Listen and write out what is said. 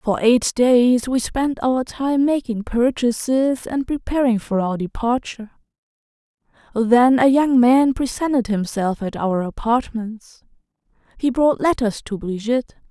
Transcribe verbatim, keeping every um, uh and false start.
For eight days, we spent our time making purchases and preparing for our departure. Then a young man presented himself at our apartments. He brought letters to Brigitte,